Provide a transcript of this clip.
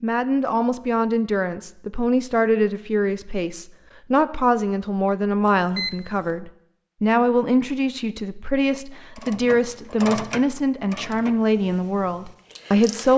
Maddened almost beyond endurance, the pony started at a furious pace, not pausing until more than a mile had been covered. "Now I will introduce you to the prettiest, the dearest, the most innocent and charming lady in the world. I had so